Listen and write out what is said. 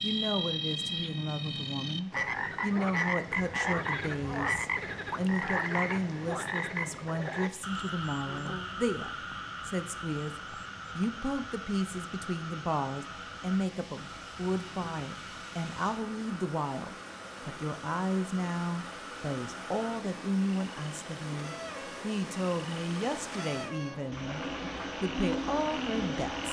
You know what it is to be in love with a woman. You know how it cuts short the days, and with what loving listlessness one drifts into the morrow. There, said Squeers, you poke the pieces between the bars and make up a wood fire, and I'll read the while. But your eyes now, that is all that anyone asked of you. He told me yesterday even, would pay all her debts.